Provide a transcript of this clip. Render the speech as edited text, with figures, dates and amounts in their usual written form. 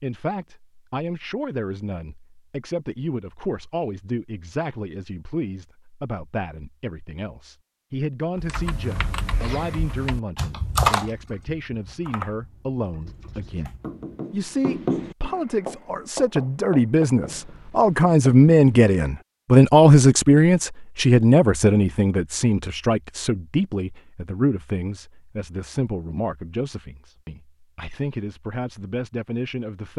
In fact, I am sure there is none, except that you would of course always do exactly as you pleased about that and everything else. He had gone to see Jo, arriving during luncheon, in the expectation of seeing her alone again. You see, politics are such a dirty business. All kinds of men get in. But in all his experience, she had never said anything that seemed to strike so deeply at the root of things as this simple remark of Josephine's. I think it is perhaps the best definition of the